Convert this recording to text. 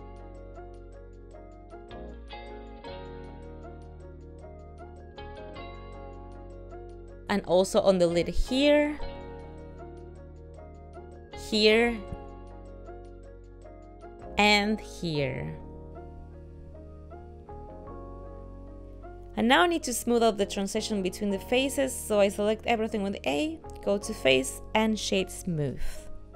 And also on the lid here, here, and here. And now I need to smooth out the transition between the faces, so I select everything with A, go to face, and shade smooth.